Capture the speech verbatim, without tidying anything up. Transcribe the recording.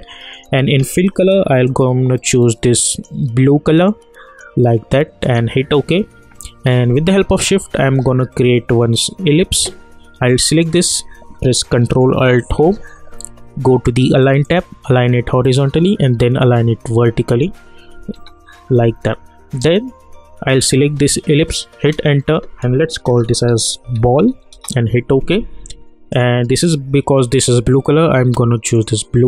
And in fill color, I'll going to choose this blue color like that and hit OK. And with the help of shift, I'm gonna create one ellipse. I'll select this, press Ctrl Alt Home, go to the align tab, align it horizontally and then align it vertically like that. Then I'll select this ellipse, hit enter, and let's call this as ball and hit OK. And this is because this is blue color, I'm gonna choose this blue